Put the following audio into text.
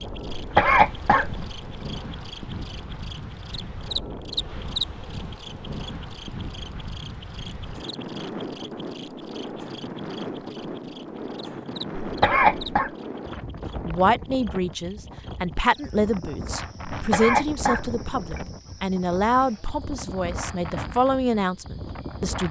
White knee breeches and patent leather boots, presented himself to the public and in a loud, pompous voice made the following announcement.